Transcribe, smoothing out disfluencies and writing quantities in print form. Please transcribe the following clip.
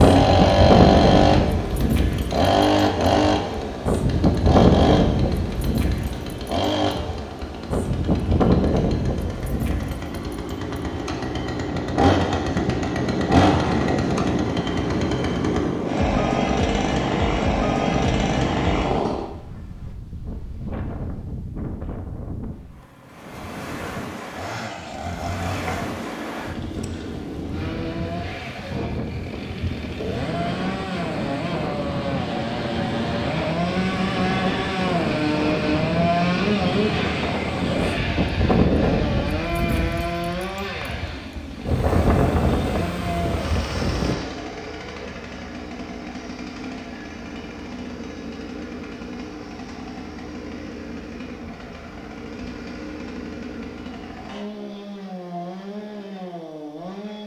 (no speech)